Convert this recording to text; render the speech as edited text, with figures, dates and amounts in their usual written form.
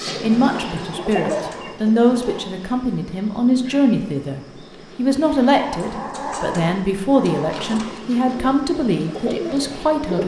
in much better spirit than those which had accompanied him on his journey thither. He was not elected, but then, before the election, he had come to believe that it was quite out